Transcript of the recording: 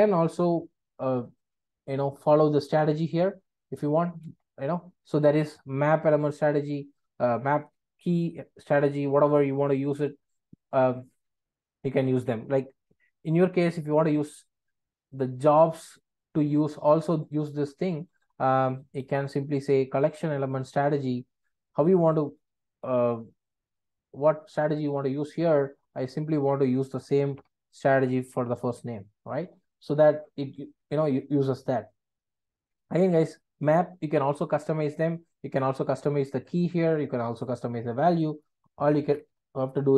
can also follow the strategy here if you want, so there is map element strategy, map key strategy, whatever you want to use it, you can use them. Like in your case, if you want to use the jobs to use this thing, you can simply say collection element strategy. How you want to what strategy you want to use here. I simply want to use the same strategy for the first name, right? So that it uses that. Again, guys, map, you can also customize them. You can also customize the key here. You can also customize the value. All you have to do